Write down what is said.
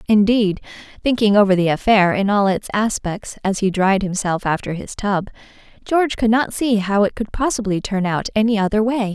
Indeed, thinking over the affair in all its aspects as he dried himself after his tub, George could not see how it could possibly turn out any other way.